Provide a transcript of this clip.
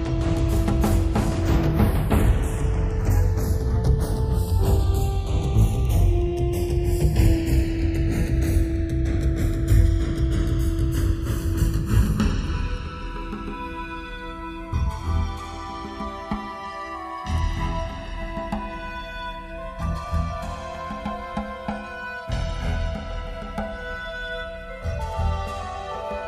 (no speech)